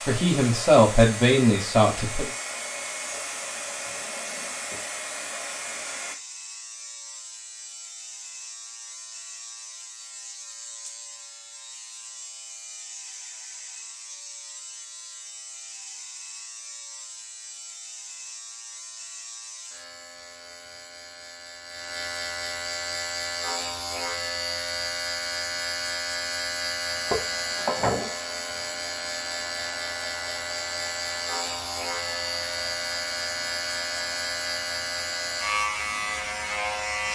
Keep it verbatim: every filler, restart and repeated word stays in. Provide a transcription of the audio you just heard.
for he himself had vainly sought to put